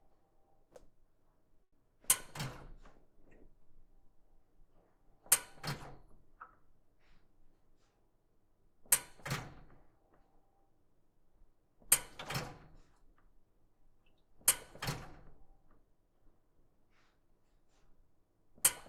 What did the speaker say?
(no speech)